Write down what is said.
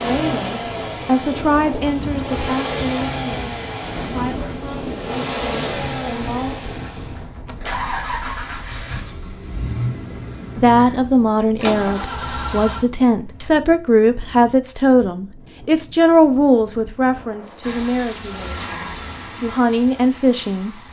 Later, as the tribe enters the past Elysium, Tyler finds that of the modern Arabs was the tent. Each separate group has its totem, its general rules with reference to the marriage relations, to hunting and fishing,